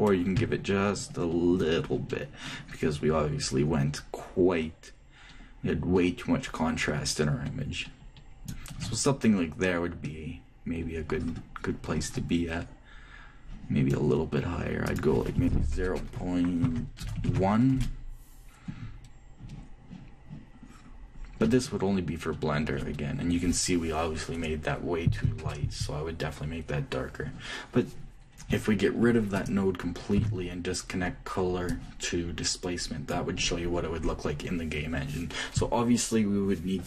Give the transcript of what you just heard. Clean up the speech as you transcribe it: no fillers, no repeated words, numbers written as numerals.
or you can give it just a little bit, because we obviously went we had way too much contrast in our image. So something like there would be maybe a good place to be at. Maybe a little bit higher. I'd go like maybe 0.1. But this would only be for Blender again, and you can see we obviously made that way too light, so I would definitely make that darker. But if we get rid of that node completely and just connect color to displacement, that would show you what it would look like in the game engine. So obviously we would need